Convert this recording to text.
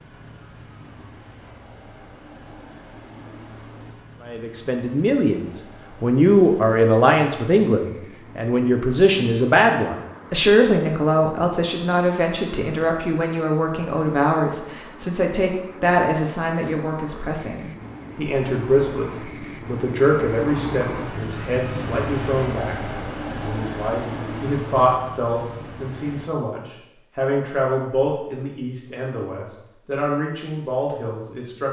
I've expended millions when you are in alliance with England and when your position is a bad one. Assuredly, Niccolo, else I should not have ventured to interrupt you when you are working out of hours, since I take that as a sign that your work is pressing. He entered briskly, with a jerk at every step, his head slightly thrown back, as in his life he had thought, felt, and seen so much, having traveled both in the east and the west, that on reaching Bald Hills it struck